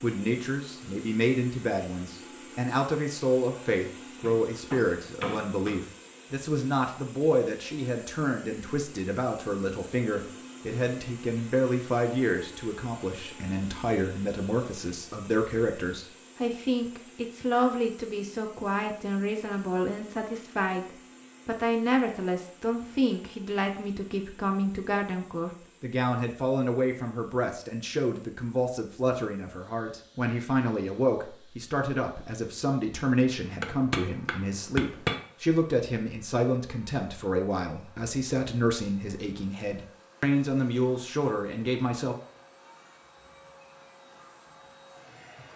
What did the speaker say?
Good natures may be made into bad ones, and out of a soul of faith grow a spirit of unbelief. This was not the boy that she had turned and twisted about her little finger. It had taken barely 5 years to accomplish an entire metamorphosis of their characters. I think it's lovely to be so quiet and reasonable and satisfied, but I nevertheless don't think he'd like me to keep coming to Gardencourt. The gown had fallen away from her breast and showed the convulsive fluttering of her heart. When he finally awoke, he started up as if some determination had come to him in his sleep. She looked at him in silent contempt for a while, as he sat nursing his aching head. Reins on the mule's shoulder and gave myself